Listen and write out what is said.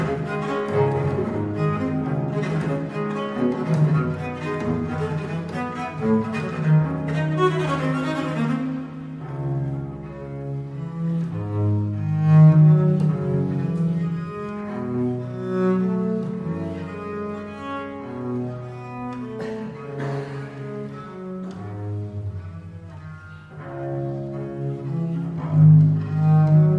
(no speech)